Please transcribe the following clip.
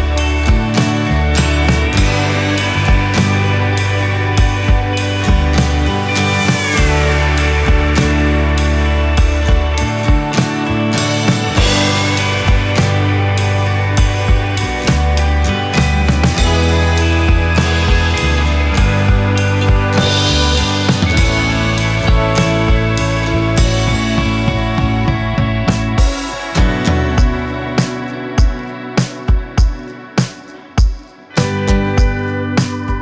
(no speech)